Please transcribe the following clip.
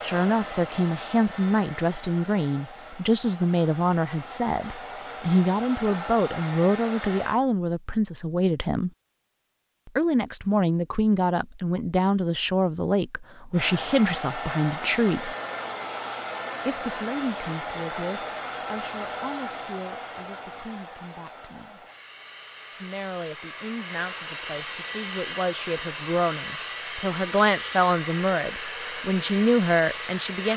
Sure enough, there came a handsome knight dressed in green, just as the maid of honor had said, and he got into a boat and rowed over to the island where the princess awaited him. Early next morning the queen got up and went down to the shore of the lake, where she hid herself behind a tree. If this lady comes to live here, I shall almost feel as if the queen had come back to me. Narrowly at the ins and outs of the place to see who it was she had heard groaning, till her glance fell on Zumurrud, when she knew her, and she began